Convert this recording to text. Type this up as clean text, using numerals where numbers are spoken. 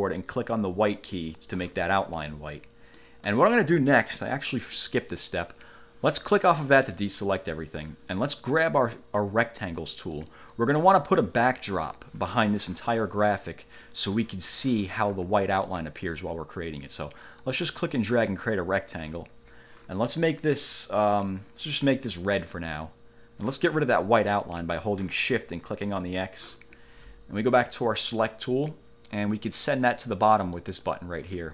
and click on the white key to make that outline white. And what I'm going to do next, I actually skipped this step. Let's click off of that to deselect everything. And let's grab our rectangles tool. We're going to want to put a backdrop behind this entire graphic so we can see how the white outline appears while we're creating it. So let's just click and drag and create a rectangle. And let's make this, let's just make this red for now. And let's get rid of that white outline by holding Shift and clicking on the X. And we go back to our select tool, and we could send that to the bottom with this button right here.